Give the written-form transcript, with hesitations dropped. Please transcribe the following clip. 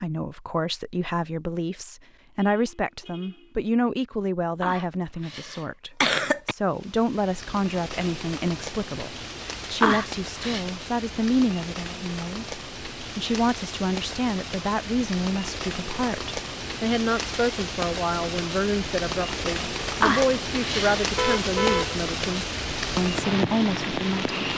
I know, of course, that you have your beliefs, and I respect them, but you know equally well that I have nothing of the sort. So, don't let us conjure up anything inexplicable. She loves you still. That is the meaning of it all, you know. And she wants us to understand that for that reason we must keep apart. They had not spoken for a while when Vernon said abruptly, "The boy's future rather depends on you, Miss Middleton." I'm sitting almost within my touch.